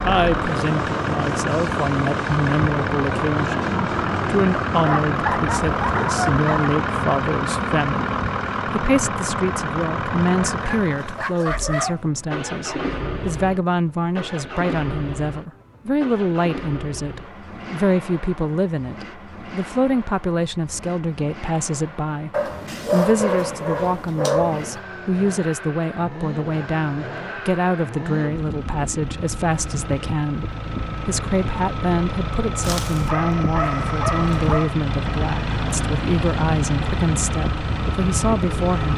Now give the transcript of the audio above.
I presented myself on that memorable occasion to an honored preceptress in your late father's family. He paced the streets of York, a man superior to clothes and circumstances, his vagabond varnish as bright on him as ever. Very little light enters it. Very few people live in it. The floating population of Skeldergate passes it by, and visitors to the walk on the walls, who use it as the way up or the way down, get out of the dreary little passage as fast as they can. His crepe hatband had put itself in brown mourning for its own bereavement of black, with eager eyes and quickened step, for he saw before him